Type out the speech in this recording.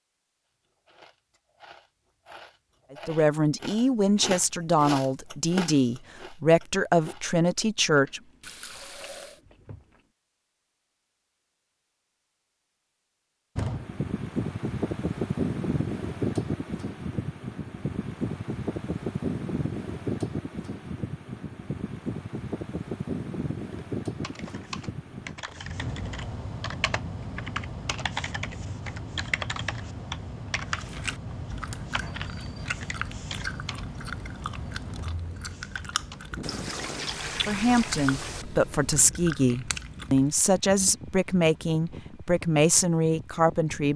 The Reverend E. Winchester Donald, D.D., Rector of Trinity Church, for Hampton, but for Tuskegee, such as brick making, brick masonry, carpentry,